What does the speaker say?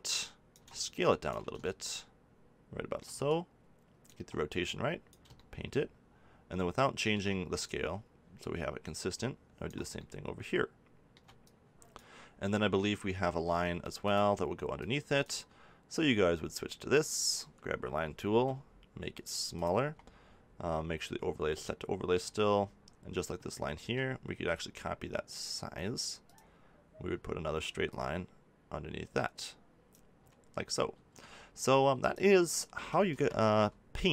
scale it down a little bit, right about so. Get the rotation right, paint it, and then without changing the scale, so we have it consistent, I would do the same thing over here. And then I believe we have a line as well that will go underneath it. So you guys would switch to this, grab your line tool, make it smaller, make sure the overlay is set to overlay still, and just like this line here, we could actually copy that size. We would put another straight line underneath that, like so. So that is how you get